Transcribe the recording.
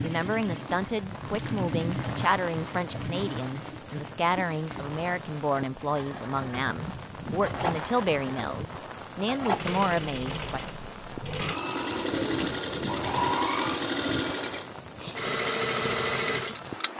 remembering the stunted, quick-moving, chattering French Canadians and the scattering of American-born employees among them, who worked in the Tilbury mills, Nan was the more amazed by